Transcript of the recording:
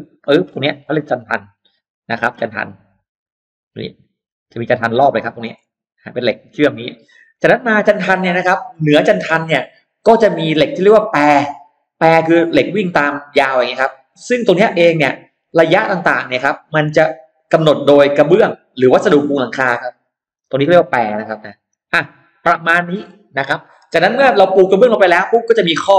ตรงนี้เขาเรียกจันทันนะครับจันทันนี่จะมีจันทันรอบเลยครับตรงนี้เป็นเหล็กเชื่อมนี้จากนั้นมาจันทันเนี่ยนะครับเหนือจันทันเนี่ยก็จะมีเหล็กที่เรียกว่าแปรคือเหล็กวิ่งตามยาวอย่างนี้ครับซึ่งตรงนี้เองเนี่ยระยะต่างๆเนี่ยครับมันจะกำหนดโดยกระเบื้องหรือวัสดุมุงหลังคาครับตรงนี้เรียกว่าแปรนะครับนะประมาณนี้นะครับจากนั้นเมื่อเราปูกระเบื้องลงไปแล้วปุ๊บก็จะมีข้อ